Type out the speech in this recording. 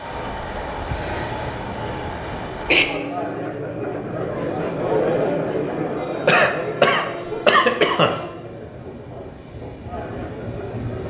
(no speech)